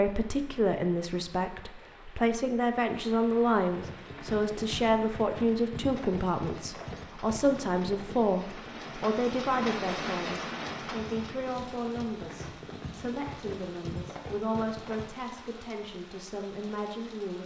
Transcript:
very particular in this respect, placing their ventures on the line so as to share the fortunes of 2 compartments, or sometimes of 4, or they divided their coins, taking 3 or 4 numbers, selecting the numbers with almost grotesque attention to some imagined meaning